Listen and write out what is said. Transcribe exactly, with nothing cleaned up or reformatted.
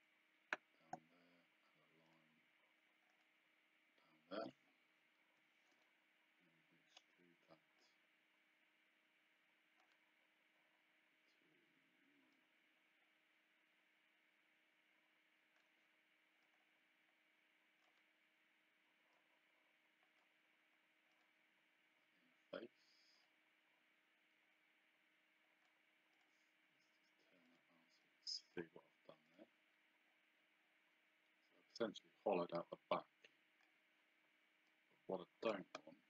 There. Extrude that to face. Let's just turn that around so you can see what I've done there. So I've essentially hollowed out the back. What I don't want